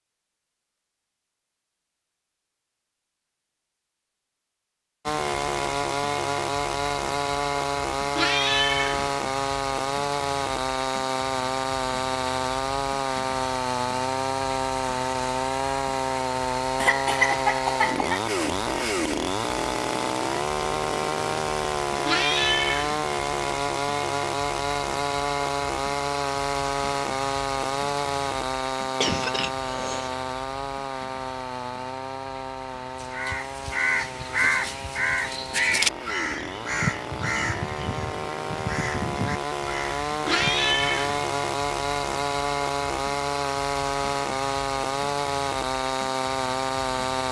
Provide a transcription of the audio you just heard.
(no speech)